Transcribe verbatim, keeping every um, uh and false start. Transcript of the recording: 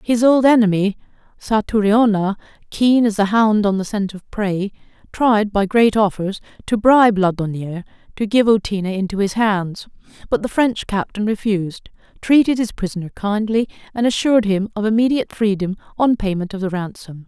His old enemy, Satouriona, keen as a hound on the scent of prey, tried by great offers to bribe Laudonnière to give Outinho into his hands, but the French captain refused, treated his prisoner kindly, and assured him of immediate freedom on payment of the ransom.